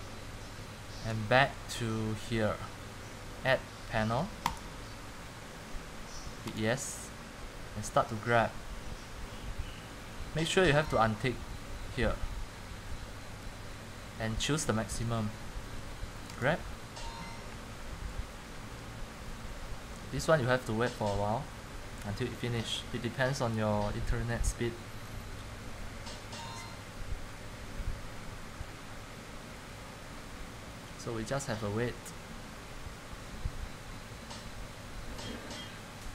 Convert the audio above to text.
and back to here, add panel, hit yes, and start to grab. Make sure you have to untick here and choose the maximum. Grab. This one you have to wait for a while until it finish. It depends on your internet speed. So we just have to wait.